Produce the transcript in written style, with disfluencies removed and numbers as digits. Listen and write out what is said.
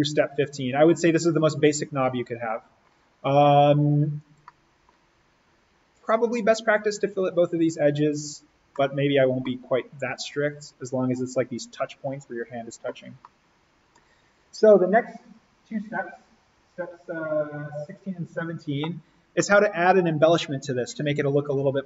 step 15. I would say this is the most basic knob you could have. Probably best practice to fillet both of these edges, but maybe I won't be quite that strict as long as it's like these touch points where your hand is touching. So the next two steps, steps 16 and 17, is how to add an embellishment to this to make it look a little bit